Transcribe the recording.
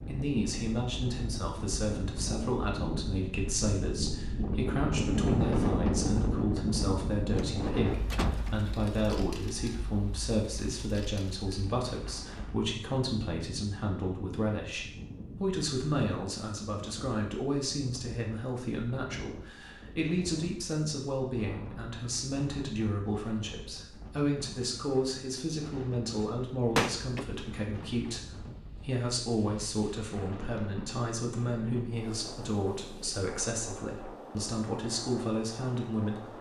In these, he imagined himself the servant of several adult naked sailors. He crouched between their thighs and called himself their dirty pig, and by their orders he performed services for their genitals and buttocks, which he contemplated and handled with relish. Coitus with males, as above described, always seems to him healthy and natural. It leads a deep sense of well-being and has cemented durable friendships. Owing to this cause, his physical, mental, and moral discomfort became acute. He has always sought to form permanent ties with the men whom he has adored so excessively. Understand what his schoolfellows found in women